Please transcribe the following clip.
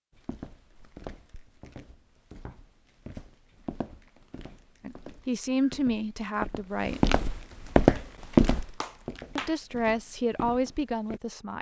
He seemed to me to have the right. Distress he had always begun with a smile.